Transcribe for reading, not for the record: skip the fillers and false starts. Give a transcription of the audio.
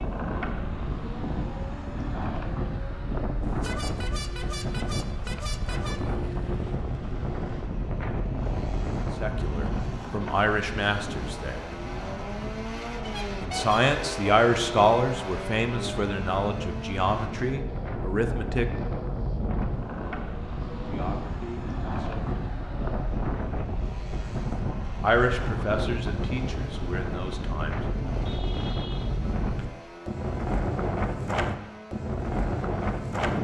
Secular from Irish masters there. In science, the Irish scholars were famous for their knowledge of geometry, arithmetic, Irish professors and teachers were in those times.